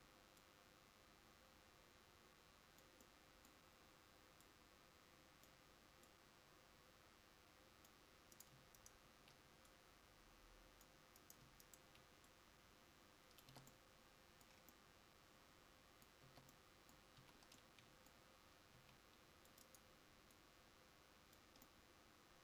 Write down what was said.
(no speech)